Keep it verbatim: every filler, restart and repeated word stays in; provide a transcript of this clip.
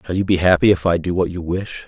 Shall you be happy if I do what you wish?